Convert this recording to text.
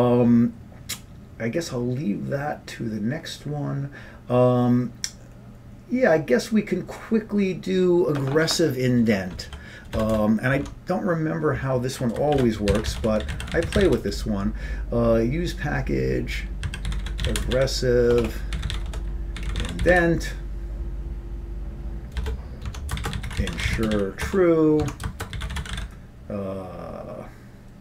I guess I'll leave that to the next one. Yeah, I guess we can quickly do aggressive indent. And I don't remember how this one always works, but I play with this one. Use package, aggressive indent, ensure true,